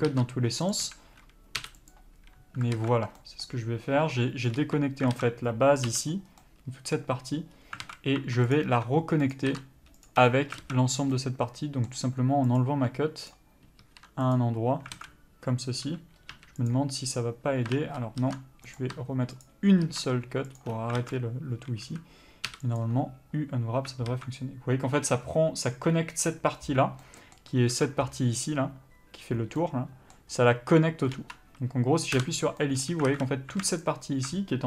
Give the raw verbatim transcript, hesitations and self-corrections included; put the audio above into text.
code dans tous les sens. Mais voilà, c'est ce que je vais faire. J'ai déconnecté en fait la base ici, toute cette partie, et je vais la reconnecter avec l'ensemble de cette partie, donc tout simplement en enlevant ma cut à un endroit, comme ceci. Je me demande si ça va pas aider. Alors non, je vais remettre une seule cut pour arrêter le, le tout ici. Et normalement, U unwrap, ça devrait fonctionner. Vous voyez qu'en fait, ça prend, ça connecte cette partie-là, qui est cette partie ici, là, qui fait le tour, là. Ça la connecte au tout. Donc en gros, si j'appuie sur L ici, vous voyez qu'en fait, toute cette partie ici, qui est en